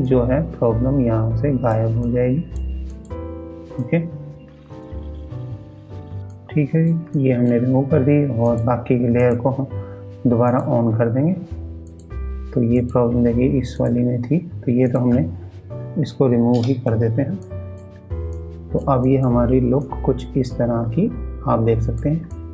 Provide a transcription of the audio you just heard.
जो है प्रॉब्लम यहाँ से गायब हो जाएगी। ओके, ठीक है, ये हमने रिमूव कर दी और बाकी की लेयर को हम दोबारा ऑन कर देंगे। तो ये प्रॉब्लम देखिए इस वाली में थी, तो ये तो हमने इसको रिमूव ही कर देते हैं। तो अब ये हमारी लुक कुछ इस तरह की आप देख सकते हैं।